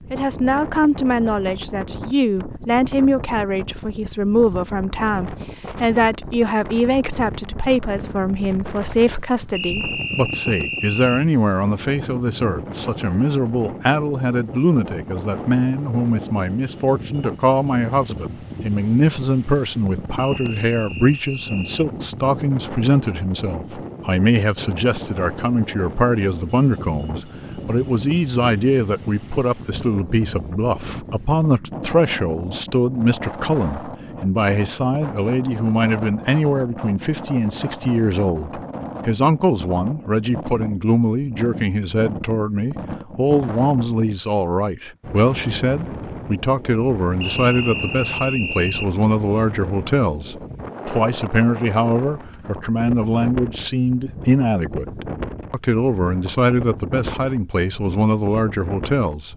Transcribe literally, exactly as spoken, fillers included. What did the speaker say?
It has now come to my knowledge that you lent him your carriage for his removal from town, and that you have even accepted papers from him for safe custody. But say, is there anywhere on the face of this earth such a miserable, addle-headed lunatic as that man whom it's my misfortune to call my husband? A magnificent person with powdered hair, breeches, and silk stockings presented himself. I may have suggested our coming to your party as the Bundercombes, but it was Eve's idea that we put up this little piece of bluff. Upon the threshold stood Mister Cullen, and by his side a lady who might have been anywhere between fifty and sixty years old. His uncle's one, Reggie put in gloomily, jerking his head toward me. Old Walmsley's all right. Well, she said, we talked it over and decided that the best hiding place was one of the larger hotels. Twice, apparently, however, her command of language seemed inadequate. Talked it over and decided that the best hiding place was one of the larger hotels.